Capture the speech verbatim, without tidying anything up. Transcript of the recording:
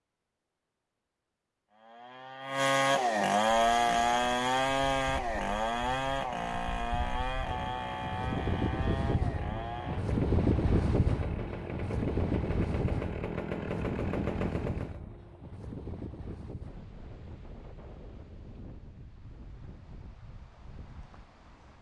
(no speech)